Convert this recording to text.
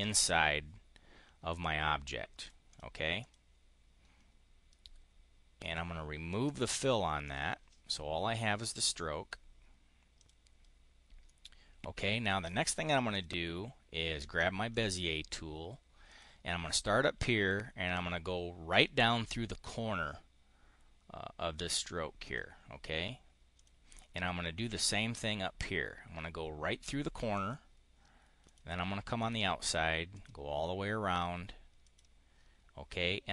inside of my object. Okay? And I'm going to remove the fill on that. So all I have is the stroke. Okay, now the next thing I'm going to do is grab my Bezier tool, and I'm going to start up here, and I'm going to go right down through the corner of this stroke here. Okay, and I'm going to do the same thing up here. I'm going to go right through the corner, then I'm going to come on the outside, go all the way around. Okay,